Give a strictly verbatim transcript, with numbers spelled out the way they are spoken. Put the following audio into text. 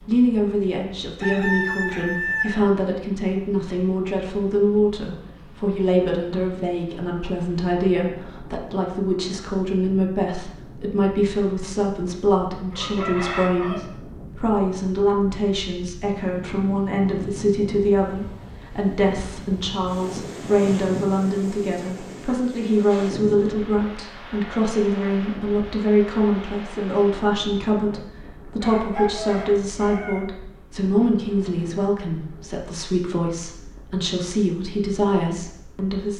Leaning over the edge of the ebony cauldron, he found that it contained nothing more dreadful than water, for he laboured under a vague and unpleasant idea that, like the witch's cauldron in Macbeth, it might be filled with serpents' blood and children's brains. Cries and lamentations echoed from one end of the city to the other, and Death and Charles reigned over London together. Presently he rose with a little grunt, and crossing the room unlocked a very commonplace and old-fashioned cupboard, the top of which served as a sideboard. "Sir Norman Kingsley is welcome," said the sweet voice, "and shall see what he desires." End of his